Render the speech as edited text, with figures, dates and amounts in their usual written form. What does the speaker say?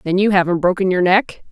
Then you haven't broken your neck?